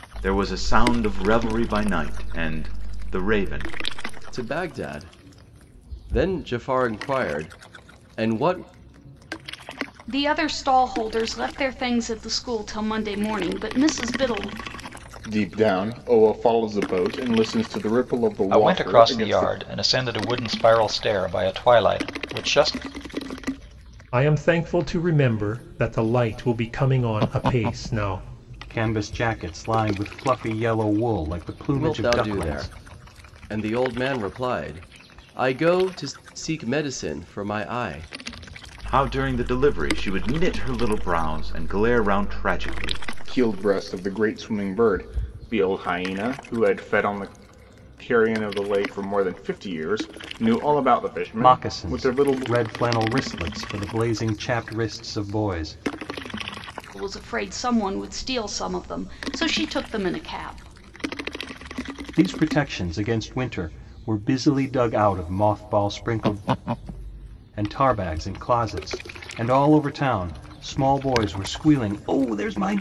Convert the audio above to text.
There was a sound of revelry by night, and the raven. To Baghdad. Then Ja'far inquired, and what? The other stall holders left their things at the school till Monday morning, but Mrs. Biddle... Deep down, Oa follows the boat and listens to the ripple of the water. I went across the yard and ascended a wooden spiral stair by a twilight, which just... I am thankful to remember that the light will be coming on apace now. Canvas jackets lined with fluffy yellow wool like the plumage of ducklings. What wilt thou do there? And the old man replied, I go to seek medicine for my eye. How during the delivery she would knit her little brows and glare round tragically. Keeled breast of the great swimming bird, the old hyena, who had fed on the carrion of the lake for more than 50 years, knew all about the fishermen. Moccasins, with their little red flannel wristlets for the blazing chapped wrists of boys. Was afraid someone would steal some of them, so she took them in a cap. These protections against winter were busily dug out of mothball-sprinkled and tar bags in closets, and all over town, small boys were squealing, "Oh, there's my